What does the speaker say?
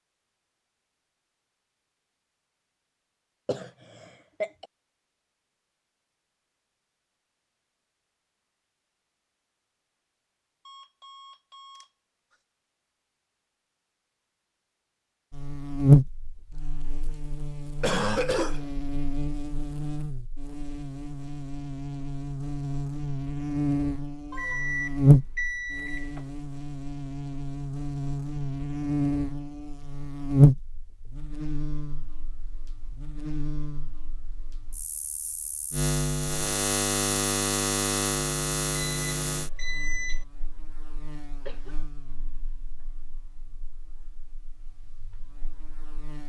(no speech)